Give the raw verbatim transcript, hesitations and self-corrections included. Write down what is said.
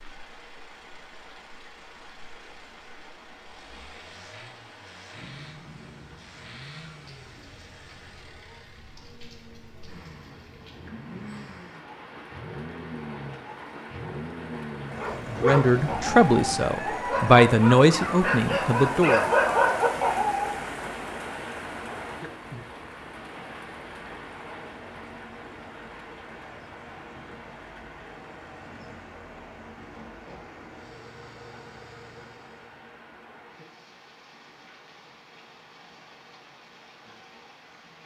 Rendered trebly so by the noisy opening of the door.